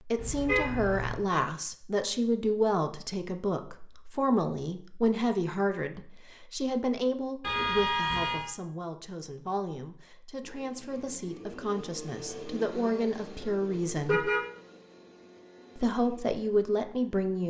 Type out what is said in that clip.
It seemed to her at last that she would do well to take a book. Formerly, when heavy hearted, she had been able, with the help of some well chosen volume, to transfer the seat of consciousness to the organ of pure reason. The hope that you would let me bring you